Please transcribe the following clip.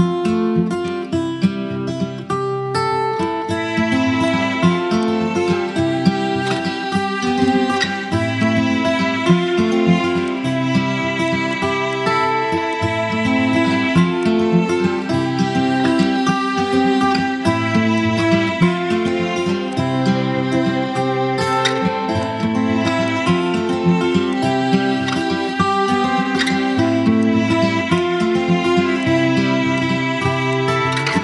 (no speech)